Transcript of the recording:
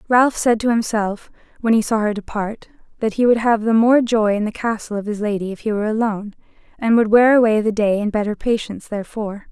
Ralph said to himself, when he saw her depart, that he would have the more joy in the castle of his lady if he were alone, and would wear away the day in better patience therefore.